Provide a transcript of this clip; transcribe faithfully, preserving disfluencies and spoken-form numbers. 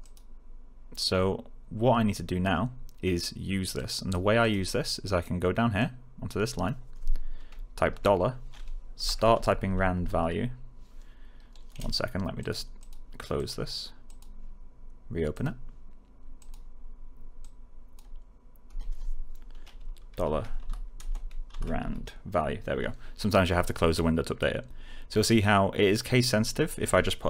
So what I need to do now is use this, and the way I use this is I can go down here onto this line, type dollar, start typing rand value. One second, let me just close this, reopen it. Dollar rand value, there we go. Sometimes you have to close the window to update it. So you'll see how it is case sensitive if I just put